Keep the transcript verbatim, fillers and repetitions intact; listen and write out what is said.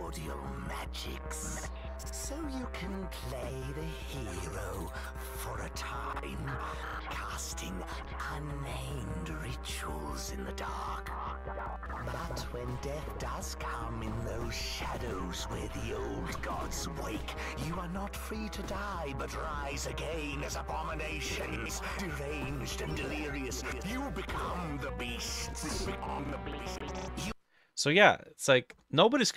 audio magics, so you can play the hero for a time, casting unnamed rituals in the dark. But when death does come in those shadows where the old gods wake, you are not free to die, but rise again as abominations, deranged and delirious. You become the beasts. You become the beasts. You So yeah, it's like nobody's